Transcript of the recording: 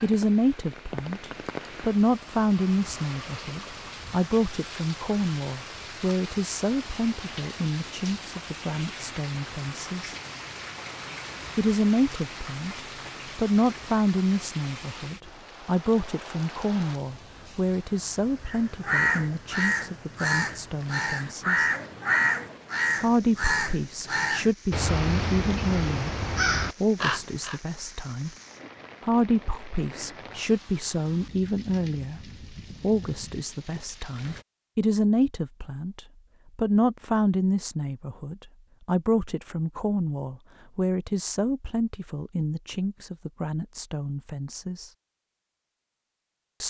It is a native plant, but not found in this neighbourhood. I brought it from Cornwall, where it is so plentiful in the chinks of the granite stone fences. It is a native plant, but not found in this neighbourhood. I brought it from Cornwall, where it is so plentiful in the chinks of the granite stone fences. Hardy poppies should be sown even earlier. August is the best time. Hardy poppies should be sown even earlier. August is the best time. It is a native plant, but not found in this neighbourhood. I brought it from Cornwall, where it is so plentiful in the chinks of the granite stone fences.